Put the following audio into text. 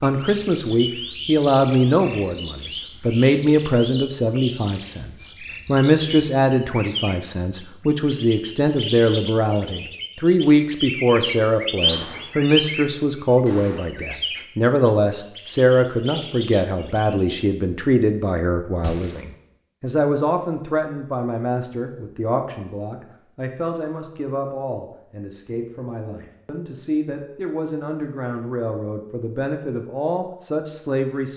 On Christmas week, he allowed me no board money, but made me a present of 75 cents. My mistress added 25 cents, which was the extent of their liberality. 3 weeks before Sarah fled, her mistress was called away by death. Nevertheless, Sarah could not forget how badly she had been treated by her while living. As I was often threatened by my master with the auction block, I felt I must give up all and escape for my life, and to see that there was an underground railroad for the benefit of all such slavery